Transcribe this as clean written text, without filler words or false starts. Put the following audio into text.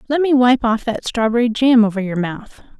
Let me wipe off that strawberry jam over your mouth.